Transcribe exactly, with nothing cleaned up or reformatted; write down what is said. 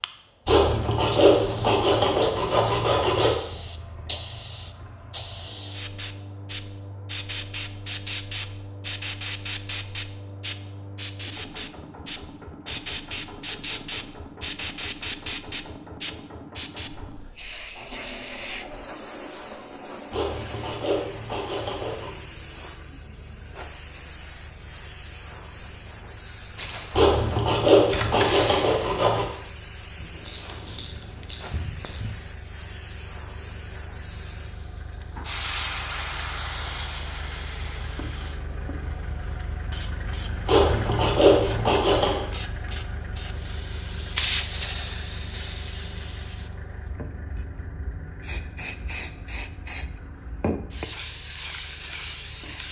(no speech)